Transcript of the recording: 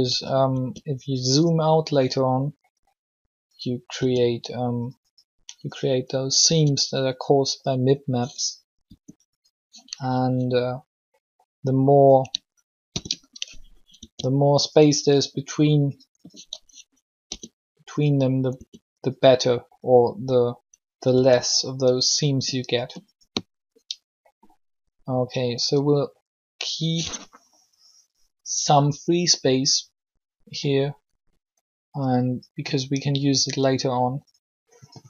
if you zoom out later on, you create those seams that are caused by mipmaps, and the more space there's between them, the better, or the less of those seams you get. Okay, so we'll keep some free space here, and because we can use it later on.